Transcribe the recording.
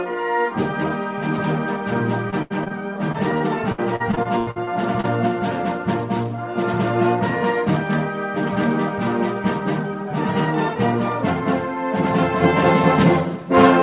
(no speech)